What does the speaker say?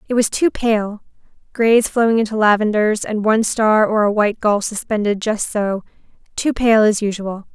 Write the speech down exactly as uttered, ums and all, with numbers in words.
It was too pale, grays flowing into lavenders and one star or a white gull suspended just so, too pale as usual.